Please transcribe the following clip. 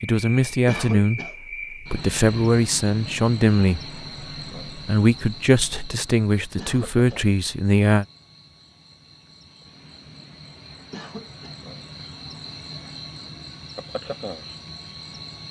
It was a misty afternoon, but the February sun shone dimly, and we could just distinguish the 2 fir trees in the yard.